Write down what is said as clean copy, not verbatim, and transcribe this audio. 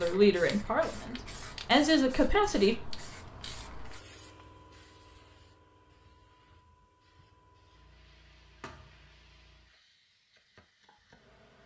leader in Parliament, as is a capacity